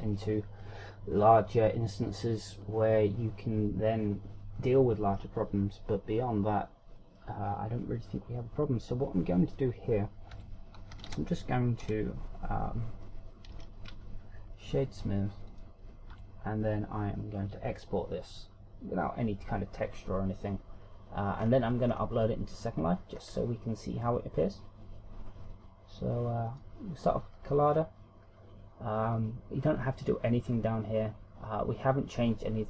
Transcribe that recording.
into larger instances where you can then deal with larger problems, but beyond that I don't really think we have a problem. So what I'm going to do here is I'm just going to shade smooth, and then I am going to export this without any kind of texture or anything, and then I'm going to upload it into Second Life just so we can see how it appears. So we'll start off with Collada. You don't have to do anything down here. We haven't changed any of